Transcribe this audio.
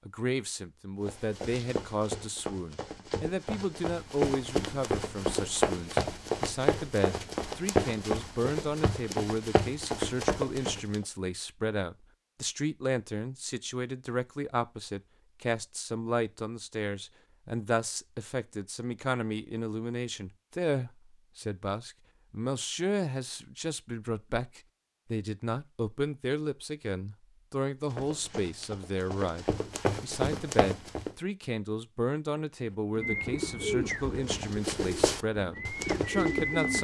A grave symptom was that they had caused a swoon, and that people do not always recover from such swoons. Beside the bed, 3 candles burned on a table where the case of surgical instruments lay spread out. The street lantern, situated directly opposite, cast some light on the stairs, and thus effected some economy in illumination. "There," said Basque, "Monsieur has just been brought back." They did not open their lips again during the whole space of their ride. Beside the bed, 3 candles burned on a table where the case of surgical instruments lay spread out. The trunk had not